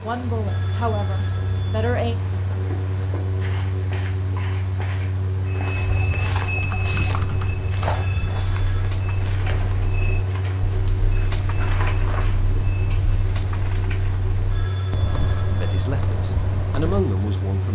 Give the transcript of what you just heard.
One bullet, however. Better aim. Read his letters, and among them was one from